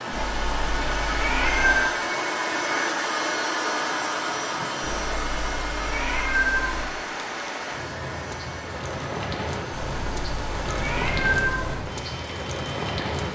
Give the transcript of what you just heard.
(no speech)